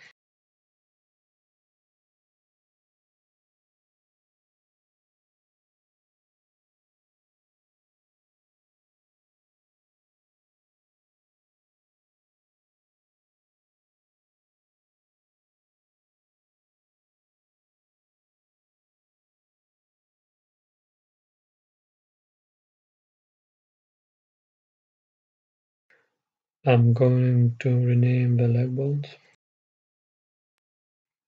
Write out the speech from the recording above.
I'm going to rename the leg bolt.